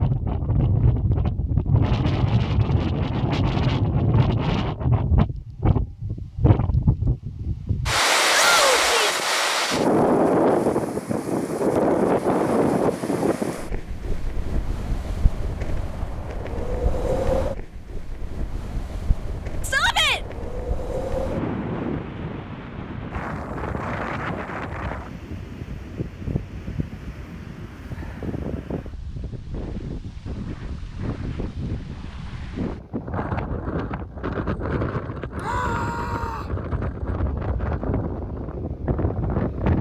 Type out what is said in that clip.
(no speech)